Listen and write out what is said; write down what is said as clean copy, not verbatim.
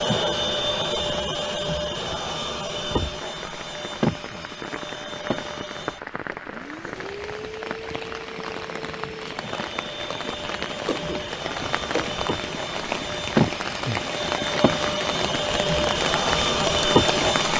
(no speech)